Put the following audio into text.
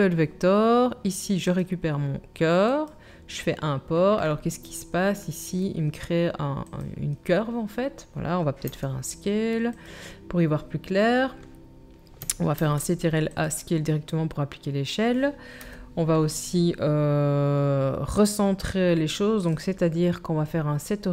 Le vecteur, ici je récupère mon cœur, je fais import. Alors qu'est-ce qui se passe ici? Il me crée une curve en fait. Voilà, on va peut-être faire un scale pour y voir plus clair. On va faire un CTRL-A scale directement pour appliquer l'échelle. On va aussi recentrer les choses, donc c'est-à-dire qu'on va faire un set